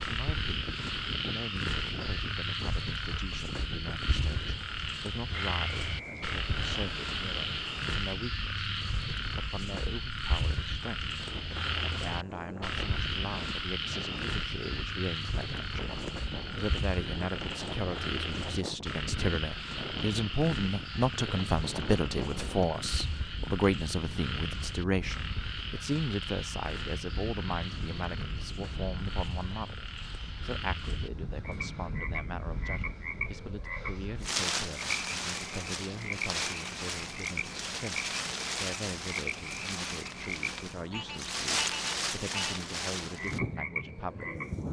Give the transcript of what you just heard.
In my opinion, the main reason that the metabolism produced at the United States does not arise as a result of the Soviet era from their weakness, but from their overpowering strength. And I am not so much alarmed at the excess of military which we own to that country, as at the very inadequate securities which exist against tyranny. It is important not to confound stability with force, or the greatness of a thing with its duration. It seems at first sight as if all the minds of the Americans were formed upon one model. So accurately do they correspond in their manner of judging. His political career is so clear, and defended the only authority which is always given to strength. They are very good at communicate truths which are useless to you, but they continue to hold a different language in public.